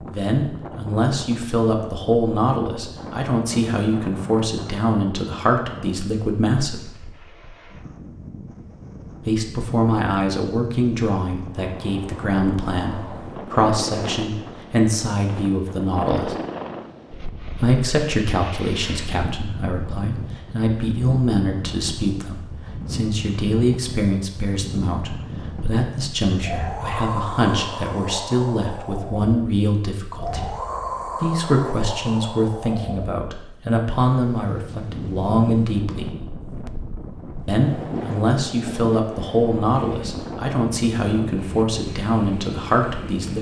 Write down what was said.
Then, unless you fill up the whole Nautilus, I don't see how you can force it down into the heart of these liquid masses. Placed before my eyes a working drawing that gave the ground plan, cross-section, and side view of the Nautilus. I accept your calculations, Captain, I replied, and I'd be ill-mannered to dispute them, since your daily experience bears them out. But at this juncture, I have a hunch that we're still left with one real difficulty. These were questions worth thinking about, and upon them I reflected long and deeply. Then, unless you fill up the whole Nautilus, I don't see how you can force it down into the heart of these